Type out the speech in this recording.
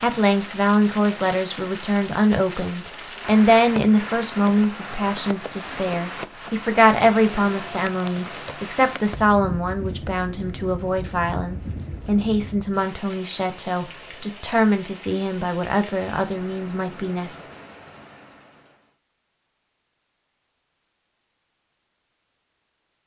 At length Valancourt's letters were returned unopened, and then, in the first moments of passionate despair, he forgot every promise to Emily, except the solemn one which bound him to avoid violence, and hastened to Montoni's château, determined to see him by whatever other means might be necessary.